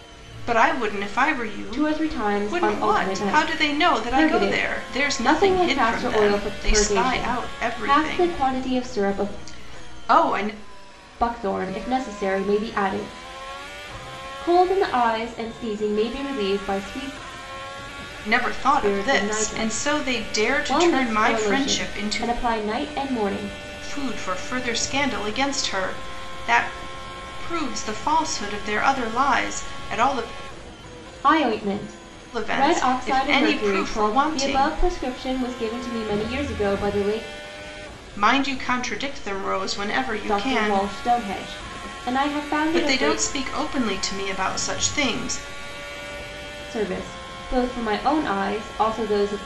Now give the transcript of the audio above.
But I wouldn't if I were you. 2 or 3 times. Wouldn't what? How do they know that I go there? There's nothing hid from them. They spy out everything. Half the quantity of syrup of buckthorn, if necessary, may be added. Cold in the eyes and sneezing may be relieved by sweet. Never thought of this, and so they dare to turn my friendship into and apply night and morning. Food for further scandal against her. That proves the falsehood of their other lies. At all the eye ointment. Events, red oxide of mercury. The above prescription was given to me many years ago by the late. Mind you contradict them, Rose, whenever you can. Dr. Walsh Stonehenge. And I have found but they don't speak openly to me about such things. Service, both for my own eyes, also those of